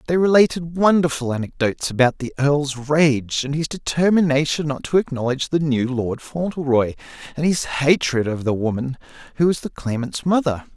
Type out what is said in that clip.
They related wonderful anecdotes about the Earl's rage and his determination not to acknowledge the new Lord Fauntleroy, and his hatred of the woman who was the claimant's mother.